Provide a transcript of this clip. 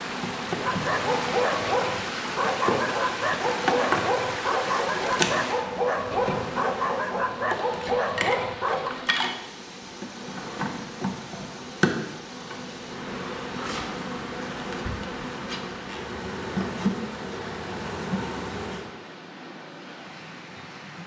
(no speech)